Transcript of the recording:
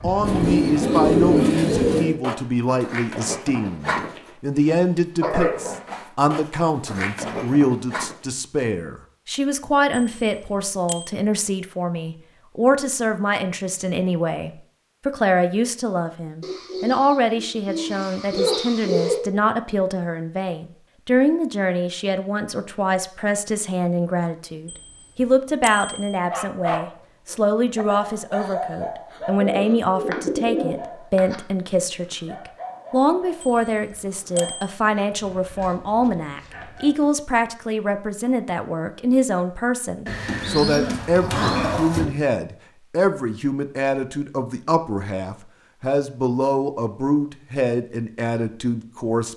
Ennui is by no means an evil to be lightly esteemed. In the end, it depicts on the countenance real despair. She was quite unfit, poor soul, to intercede for me, or to serve my interest in any way. For Clara used to love him, and already she had shown that his tenderness did not appeal to her in vain. During the journey, she had once or twice pressed his hand in gratitude. He looked about in an absent way, slowly drew off his overcoat, and when Amy offered to take it, bent and kissed her cheek. Long before there existed a financial reform almanac, Eagles practically represented that work in his own person. So that every human head, every human attitude of the upper half has below a brute head and attitude corresponding.